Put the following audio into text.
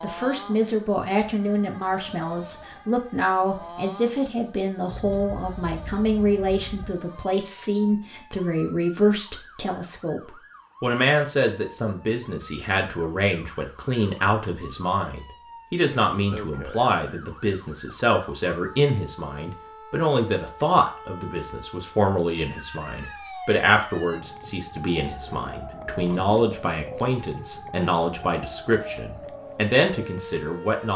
The first miserable afternoon at Marshmallows looked now as if it had been the whole of my coming relation to the place seen through a reversed telescope. When a man says that some business he had to arrange went clean out of his mind, he does not mean to imply that the business itself was ever in his mind, but only that a thought of the business was formerly in his mind, but afterwards ceased to be in his mind, between knowledge by acquaintance and knowledge by description, and then to consider what knowledge